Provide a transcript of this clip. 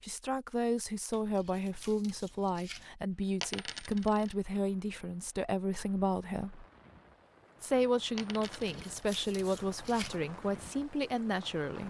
She struck those who saw her by her fullness of life and beauty, combined with her indifference to everything about her. Say what she did not think, especially what was flattering, quite simply and naturally.